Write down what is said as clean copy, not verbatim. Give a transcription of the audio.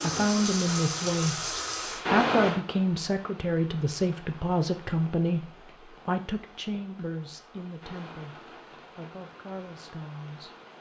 I found them in this way. After I became secretary to the Safe Deposit Company, I took chambers in the temple above Carlos Gomez.